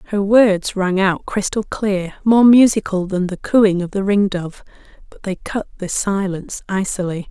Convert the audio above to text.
Her words rang out crystal clear, more musical than the cooing of the ringdove, but they cut the silence icily.